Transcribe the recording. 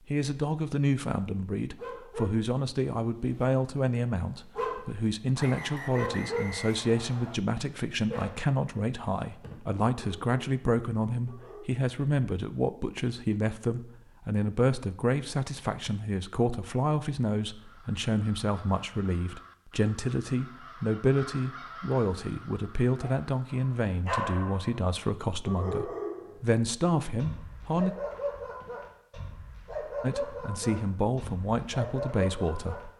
He is a dog of the Newfoundland breed, for whose honesty I would be bail to any amount, but whose intellectual qualities in association with dramatic fiction I cannot rate high. A light has gradually broken on him, he has remembered at what butchers he left them, and in a burst of grave satisfaction he has caught a fly off his nose and shown himself much relieved. Gentility, nobility, royalty would appeal to that donkey in vain to do what he does for a costermonger. Then starve him, harness it, and see him bowl from Whitechapel to Bayswater.